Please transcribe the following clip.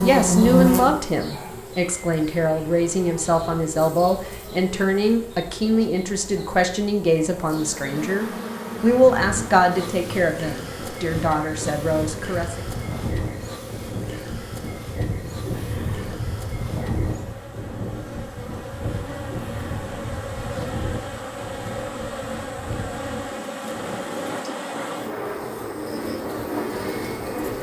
Yes, knew and loved him, exclaimed Harold, raising himself on his elbow and turning a keenly interested, questioning gaze upon the stranger. We will ask God to take care of them, dear daughter, said Rose, caressing.